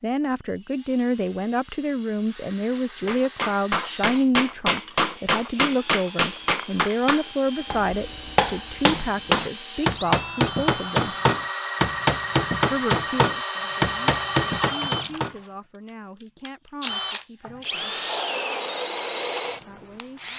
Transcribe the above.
Then after a good dinner they went up to their rooms, and there was Julia Cloud's shining new trunk that had to be looked over, and there on the floor beside it stood 2 packages, big boxes both of them. Herbert feared, if he refused his offer now, he can't promise to keep it open. That way